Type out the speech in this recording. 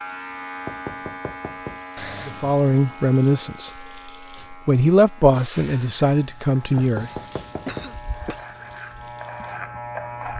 The following reminiscence. When he left Boston and decided to come to New York,